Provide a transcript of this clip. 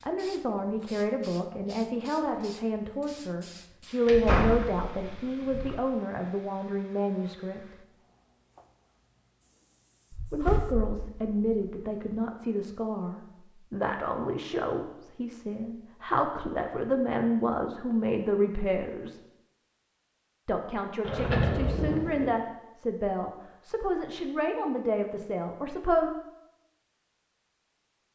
Under his arm he carried a book, and as he held out his hand towards her, Julie had no doubt that he was the owner of the wandering manuscript. When both girls admitted that they could not see the scar, "That only shows," he said, "how clever the man was who made the repairs." "Don't count your chickens too soon, Brenda," said Belle. "Suppose it should rain on the day of the sale, or suppose